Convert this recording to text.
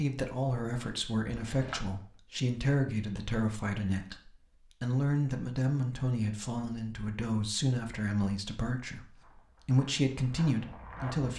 Believed that all her efforts were ineffectual, she interrogated the terrified Annette, and learned that Madame Montoni had fallen into a doze soon after Emily's departure, in which she had continued until a